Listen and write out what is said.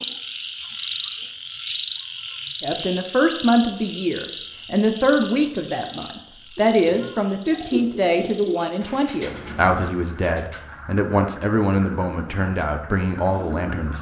kept in the first month of the year, and the third week of that month, that is, from the 15th day to the 21st. Out that he was dead, and at once everyone in the boma turned out, bringing all the lanterns